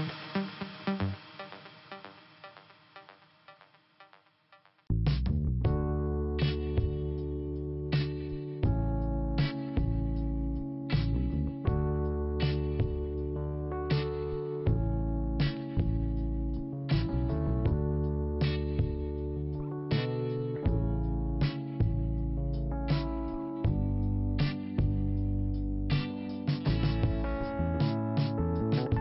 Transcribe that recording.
(no speech)